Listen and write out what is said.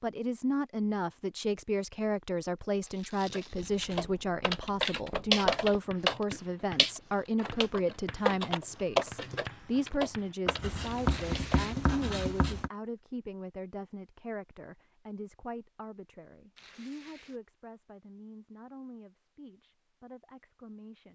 But it is not enough that Shakespeare's characters are placed in tragic positions which are impossible, do not flow from the course of events, are inappropriate to time and space. These personages, besides this, act in a way which is out of keeping with their definite character and is quite arbitrary. He had to express by the means not only of speech, but of exclamation,